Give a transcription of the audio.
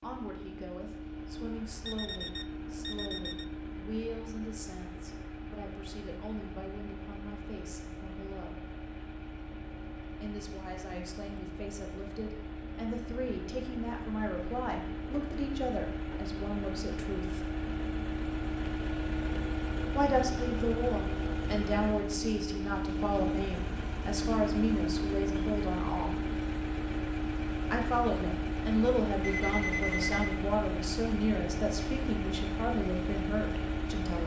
Onward he goeth, swimming slowly, slowly, wheels and descends, but I perceive it only by wind upon my face from below. In this wise I exclaimed with face uplifted, and the three, taking that for my reply, looked at each other as one looks at truth. Why dost leave the war? And downward ceased he not to fall amain, as far as Minos who lays a hold on all. I followed him, and little had we gone before the sound of water was so near us that speaking we should hardly have been heard, Gentello.